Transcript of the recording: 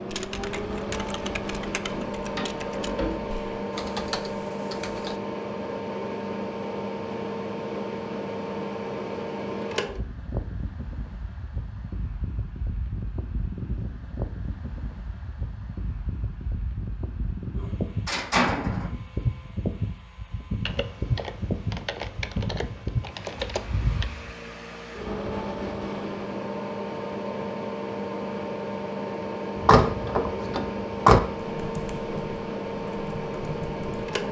(no speech)